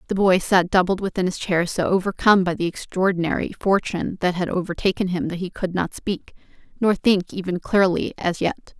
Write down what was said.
The boy sat doubled within his chair, so overcome by the extraordinary fortune that had overtaken him that he could not speak, nor think even clearly as yet.